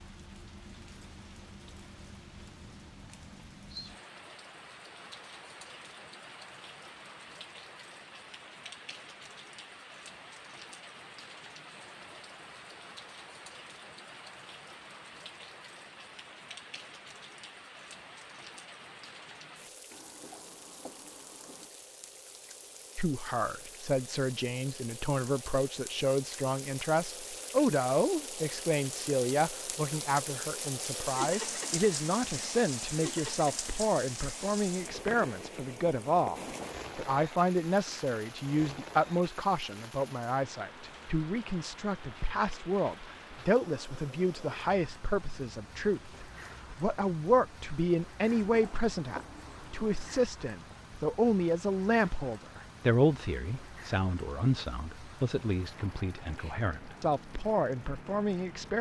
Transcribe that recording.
Too hard, said Sir James in a tone of reproach that showed strong interest. Odo, exclaimed Celia, looking after her in surprise, it is not a sin to make yourself poor in performing experiments for the good of all, but I find it necessary to use the utmost caution about my eyesight. To reconstruct a past world, doubtless with a view to the highest purposes of truth. What a work to be in any way present at, to assist in, though only as a lamp holder. Their old theory, sound or unsound, was at least complete and coherent. Self-poor in performing experiments.